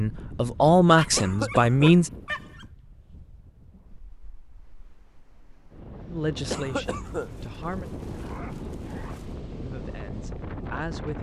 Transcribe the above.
of all maxims by means legislation to harmonize ends as with